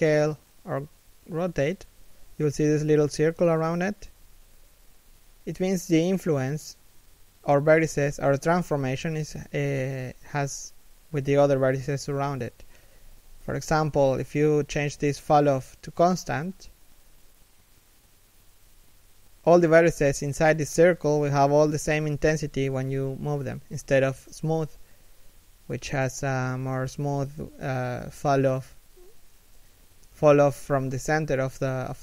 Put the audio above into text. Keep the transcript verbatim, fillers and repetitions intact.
scale or rotate, you'll see this little circle around it. It means the influence or vertices or transformation is uh, has with the other vertices around it. For example, if you change this falloff to constant, all the vertices inside the circle will have all the same intensity when you move them, instead of smooth, which has a more smooth uh, falloff falloff from the center of the of